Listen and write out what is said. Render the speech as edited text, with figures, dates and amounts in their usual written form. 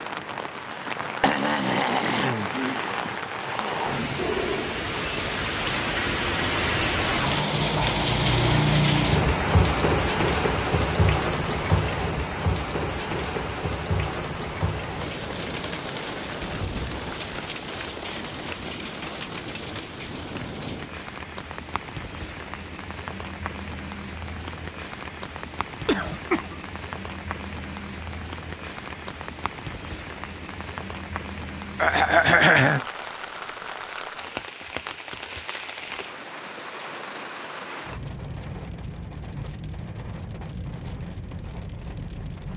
(no speech)